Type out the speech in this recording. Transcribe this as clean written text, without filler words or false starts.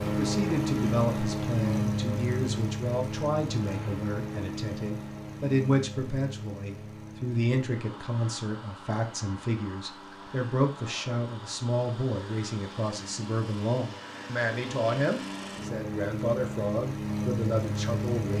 proceeded to develop his plan into years which Ralph tried to make alert and attentive, but in which perpetually, through the intricate concert of facts and figures, there broke the shout of a small boy racing across a suburban lawn. "Mandy taught him," said Grandfather Frog, with another chuckle